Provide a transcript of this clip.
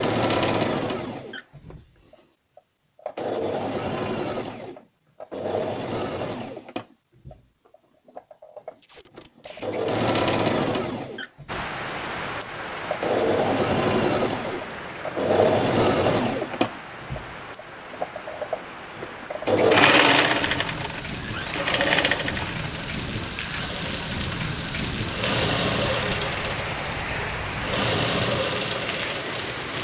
(no speech)